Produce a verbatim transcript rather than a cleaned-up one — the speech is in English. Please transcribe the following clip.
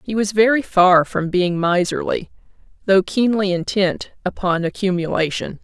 He was very far from being miserly, though keenly intent upon accumulation.